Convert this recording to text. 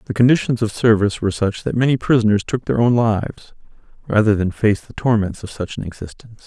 The conditions of service were such that many prisoners took their own lives, rather than face the torments of such an existence.